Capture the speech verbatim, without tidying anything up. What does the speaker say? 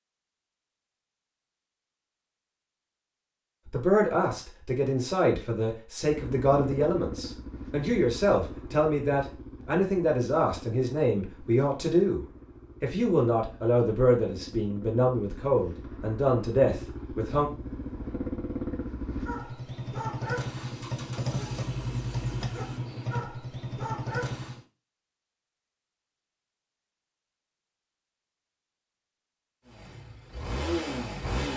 The bird asked to get inside for the sake of the god of the elements, and you yourself tell me that anything that is asked in his name we ought to do. If you will not allow the bird that is being benumbed with cold and done to death with hunger,